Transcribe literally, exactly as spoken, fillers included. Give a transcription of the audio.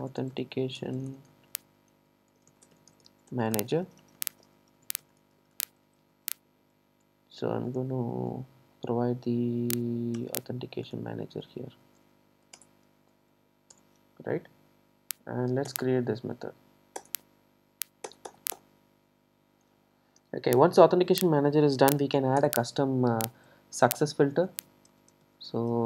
authentication manager. So I'm going to provide the authentication manager here, right? And let's create this method. Okay, once the authentication manager is done, we can add a custom uh, success filter. So